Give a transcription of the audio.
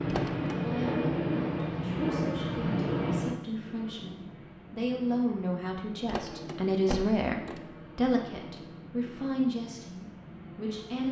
And true social dignity accepts infringement. They alone know how to jest, and it is rare, delicate, refined jesting, which animates